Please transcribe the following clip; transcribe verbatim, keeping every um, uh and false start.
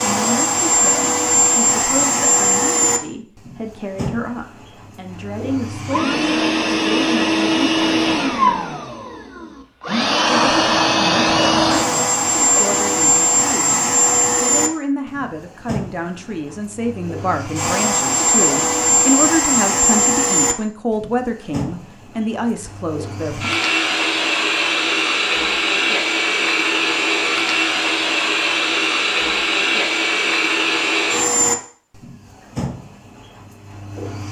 she supposed that Her Majesty had carried her off, and dreading the slowness of the great they were in the habit of cutting down trees and saving the bark and branches, too, in order to have plenty to eat when cold weather came and the ice closed their paths.